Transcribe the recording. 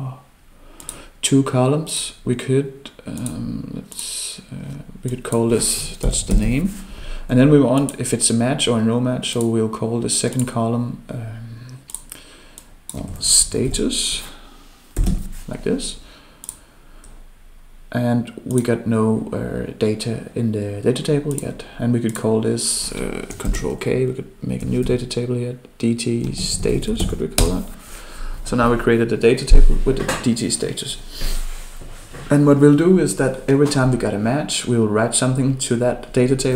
2 columns. We could we could call this, that's the name, and then we want if it's a match or a no match, so we'll call the second column status, like this, and we got no data in the data table yet, and we could call this Control K. We could make a new data table here, DT status, could we call that? So now we created a data table with the DT status. And what we'll do is that every time we got a match, we will write something to that data table.